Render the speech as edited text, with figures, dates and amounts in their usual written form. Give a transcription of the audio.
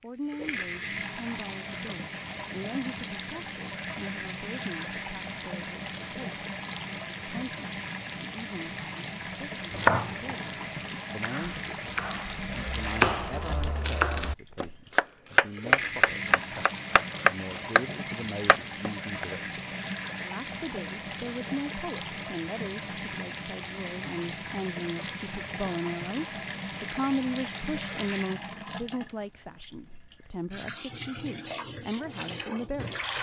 Ordinary weight, $10 a day, and then you could be trusted and have a version of the possibility of support. Pension, even $6 a day. Demands ever unaccepted expectations have been more popular and more agreeable to the mode of using direction. Last the days, there was no poet, and letters to Lakeside Road and handling of Cupid's bow and arrow. The comedy was pushed in the most business-like fashion. September of '62, and we're housed in the barracks.